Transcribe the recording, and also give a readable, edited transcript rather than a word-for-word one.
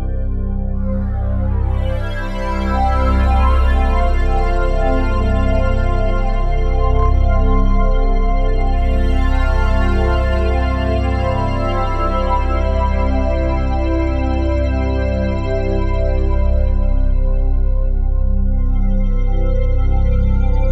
(no speech)